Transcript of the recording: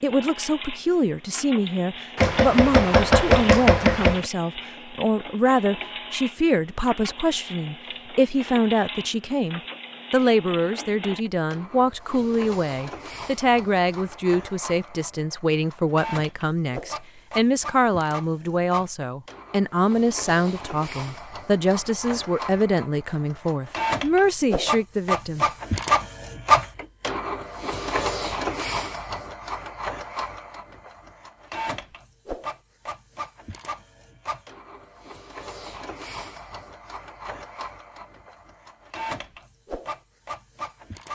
It would look so peculiar to see me here, but Mamma was too unwell to come herself, or rather, she feared Papa's questioning, if he found out that she came." The labourers, their duty done, walked coolly away. The tagrag withdrew to a safe distance, waiting for what might come next, and Miss Carlyle moved away also. An ominous sound of talking. The justices were evidently coming forth. "Mercy!" shrieked the victim.